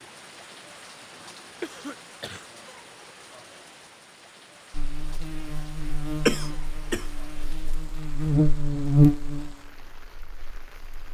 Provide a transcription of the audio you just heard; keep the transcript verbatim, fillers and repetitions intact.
(no speech)